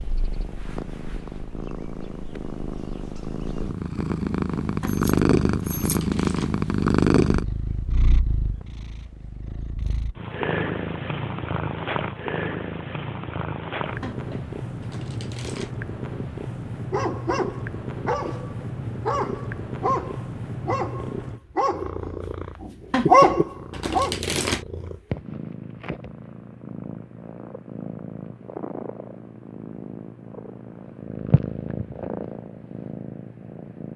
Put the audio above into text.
(no speech)